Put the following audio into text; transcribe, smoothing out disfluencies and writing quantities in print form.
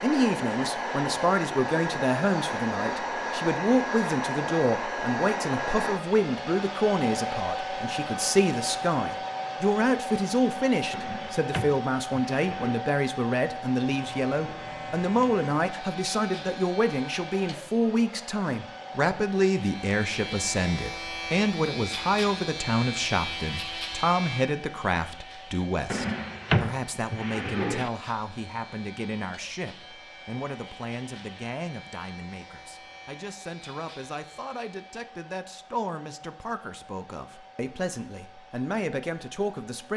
In the evenings, when the spiders were going to their homes for the night, she would walk with them to the door and wait till a puff of wind blew the corn ears apart and she could see the sky. "Your outfit is all finished," said the field mouse one day when the berries were red and the leaves yellow, "and the mole and I have decided that your wedding shall be in 4 weeks' time." Rapidly the airship ascended, and when it was high over the town of Shopton, Tom headed the craft due west. "Perhaps that will make him tell how he happened to get in our ship. And what are the plans of the gang of diamond makers? I just sent her up as I thought I detected that storm Mr. Parker spoke of." Pleasantly, and Maya began to talk of the spring